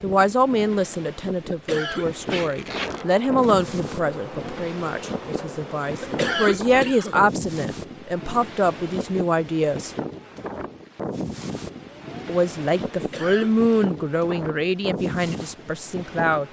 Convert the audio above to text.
The wise old man listened attentively to her story. "Let him alone for the present, but pray much," was his advice, "for as yet he is obstinate and puffed up with these new ideas." It was like the full moon growing radiant behind a dispersing cloud.